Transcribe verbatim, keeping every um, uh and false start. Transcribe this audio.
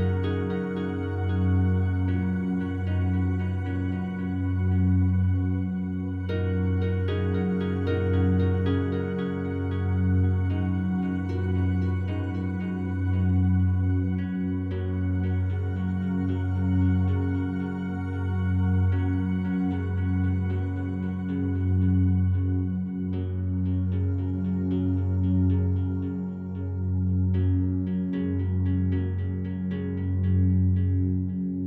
(no speech)